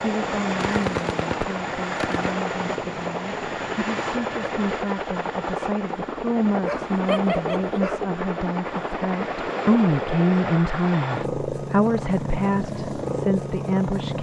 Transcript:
Silicon Valley surface contracted at the sight of the cruel marks marring the whiteness of her delicate throat. Only came in time. Hours had passed since the ambush